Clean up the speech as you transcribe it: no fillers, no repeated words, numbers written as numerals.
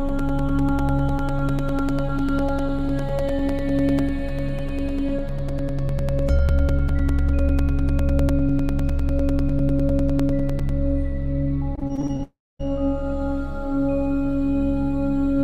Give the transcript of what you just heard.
(no speech)